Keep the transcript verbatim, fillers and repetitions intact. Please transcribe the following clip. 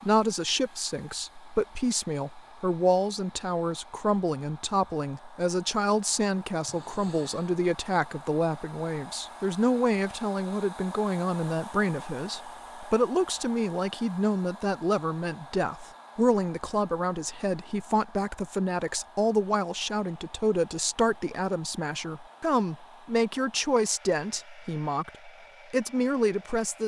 not as a ship sinks, but piecemeal, her walls and towers crumbling and toppling as a child's sandcastle crumbles under the attack of the lapping waves. There's no way of telling what had been going on in that brain of his, but it looks to me like he'd known that that lever meant death. Whirling the club around his head, he fought back the fanatics, all the while shouting to Toda to start the Atom Smasher. "Come, make your choice, Dent," he mocked. "It's merely to press the